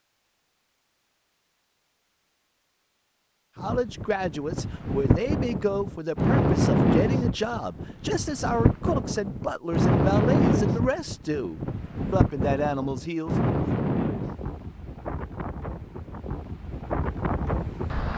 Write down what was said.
College graduates, where they may go for the purpose of getting a job, just as our cooks and butlers and valets and the rest do. Flapping that animal's heels.